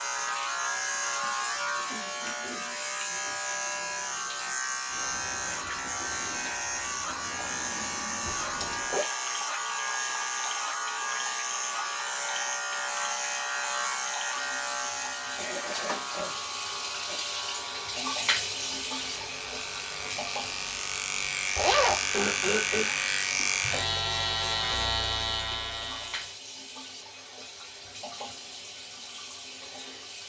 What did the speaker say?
(no speech)